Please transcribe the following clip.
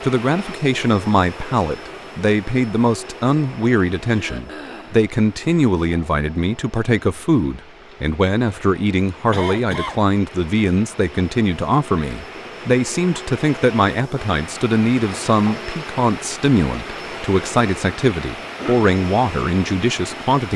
To the gratification of my palate, they paid the most unwearied attention. They continually invited me to partake of food, and when, after eating heartily, I declined the viands they continued to offer me, they seemed to think that my appetite stood in need of some piquant stimulant to excite its activity, pouring water in judicious quantities